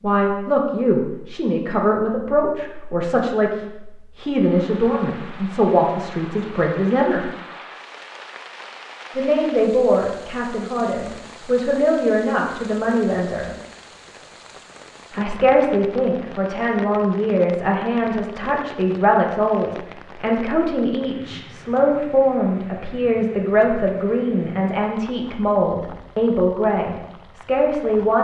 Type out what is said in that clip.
Why, look you, she may cover it with a brooch, or such like heathenish adornment, and so walk the streets as brave as ever. The name they bore, Captain Hawdon, was familiar enough to the moneylender. I scarcely think for 10 long years a hand has touched these relics old, and coating each, slow-formed, appears the growth of green and antique mould, able grey, scarcely one